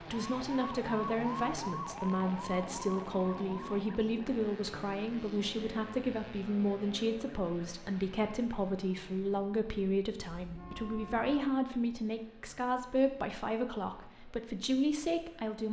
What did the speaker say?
It was not enough to cover their investments, the man said still coldly, for he believed the girl was crying because she would have to give up even more than she had supposed and be kept in poverty for a longer period of time. It will be very hard for me to make Scarisburg by 5 o'clock, but for Julie's sake, I'll do